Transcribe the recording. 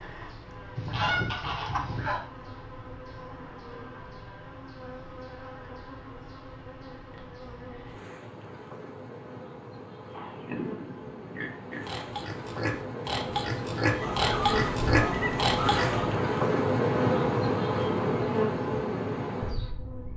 (no speech)